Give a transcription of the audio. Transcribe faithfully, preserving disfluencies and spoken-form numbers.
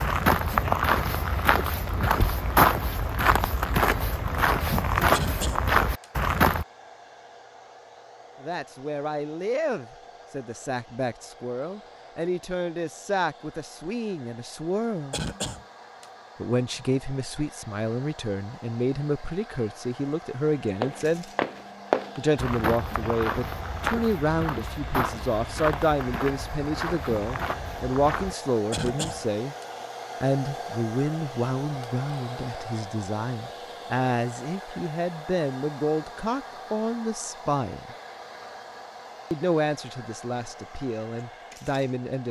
"That's where I live," said the sack-backed squirrel, and he turned his sack with a swing and a swirl. But when she gave him a sweet smile in return and made him a pretty curtsy, he looked at her again and said, The gentleman walked away, but turning round a few paces off, saw Diamond give his penny to the girl, and walking slower, heard him say, "And the wind wound round at his desire, as if he had been the gold cock on the spire." He made no answer to this last appeal, and Diamond ended